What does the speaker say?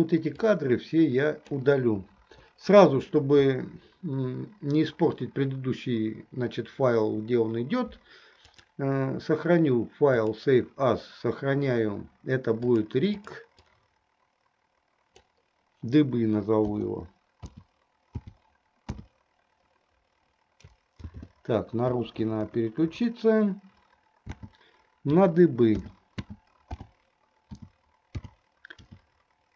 Вот эти кадры все я удалю. Сразу, чтобы не испортить предыдущий, значит, файл, где он идет, сохраню файл save as, сохраняю, это будет rig, db назову его. Так, на русский надо переключиться. На db.